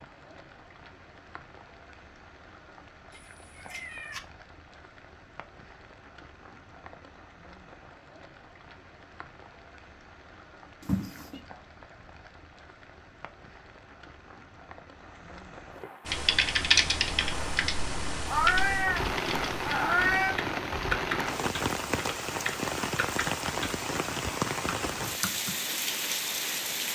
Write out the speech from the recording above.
(no speech)